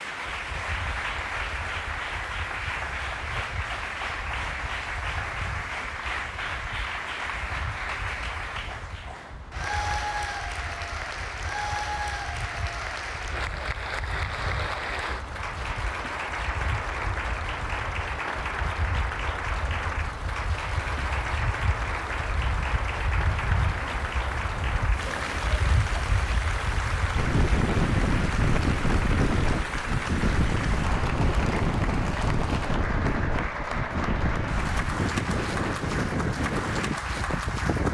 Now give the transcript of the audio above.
(no speech)